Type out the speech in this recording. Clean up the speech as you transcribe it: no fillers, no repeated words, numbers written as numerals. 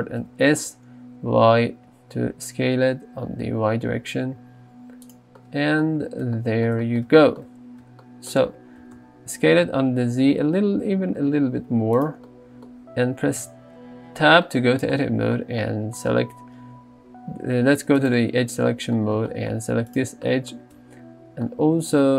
and S, Y to scale it on the Y direction, and there you go. So scale it on the Z even a little bit more, and press tab to go to edit mode and select, let's go to the edge selection mode and select this edge, and also